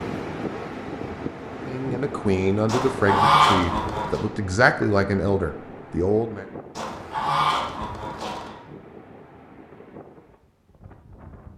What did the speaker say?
King and a queen under the fragrant tree that looked exactly like an elder. The old man.